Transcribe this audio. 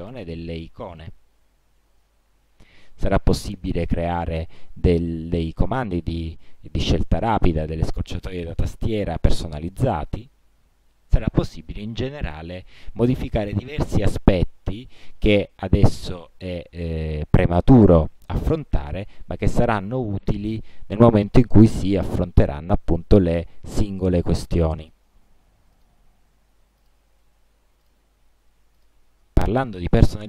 delle icone. Sarà possibile creare dei comandi di scelta rapida, delle scorciatoie da tastiera personalizzati. Sarà possibile in generale modificare diversi aspetti che adesso è prematuro affrontare, ma che saranno utili nel momento in cui si affronteranno appunto le singole questioni. Parlando di personalizzazione,